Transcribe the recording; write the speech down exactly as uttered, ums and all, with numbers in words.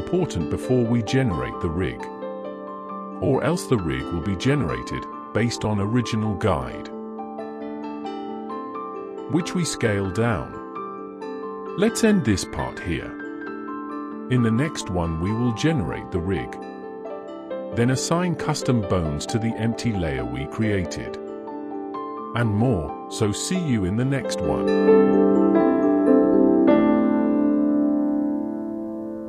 important before we generate the rig. Or else the rig will be generated based on original guide, which we scale down. Let's end this part here. In the next one we will generate the rig. Then assign custom bones to the empty layer we created. And more, so see you in the next one.